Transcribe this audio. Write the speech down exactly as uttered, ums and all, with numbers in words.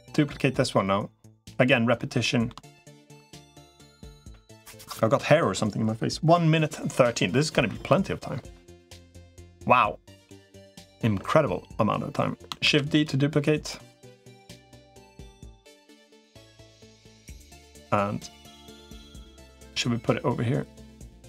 duplicate this one now. Again, repetition. I got hair or something in my face. One minute and thirteen. This is going to be plenty of time. Wow. Incredible amount of time. Shift D to duplicate. And should we put it over here?